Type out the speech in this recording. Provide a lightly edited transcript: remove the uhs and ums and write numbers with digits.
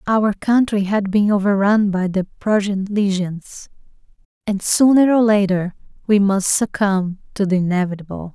our country had been overrun by the Prussian legions, and sooner or later we must succumb to the inevitable.